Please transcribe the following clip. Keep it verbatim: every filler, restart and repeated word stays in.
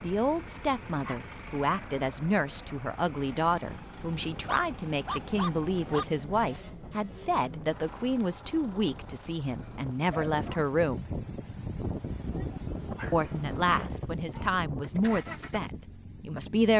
the old stepmother who acted as nurse to her ugly daughter, whom she tried to make the king believe was his wife, had said that the queen was too weak to see him and never left her room. Wharton at last, when his time was more than spent. "You must be there